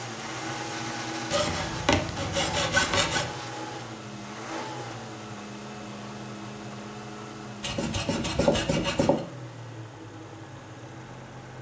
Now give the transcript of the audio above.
(no speech)